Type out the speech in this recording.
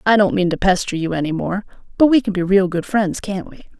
I don't mean to pester you anymore, but we can be real good friends, can't we?